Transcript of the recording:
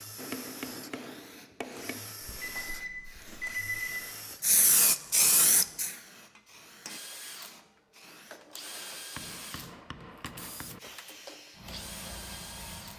(no speech)